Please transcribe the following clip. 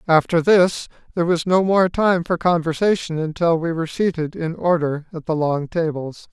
After this, there was no more time for conversation until we were seated in order at the long tables.